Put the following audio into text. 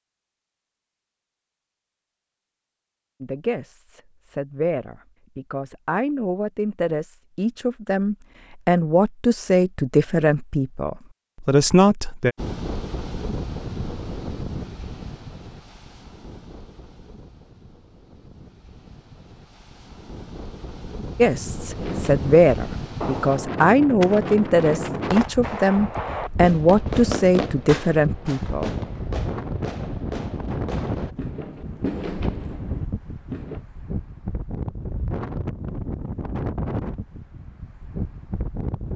The guests, said Vera, because I know what interests each of them and what to say to different people. Let us not then. Guests, said Vera, because I know what interests each of them and what to say to different people.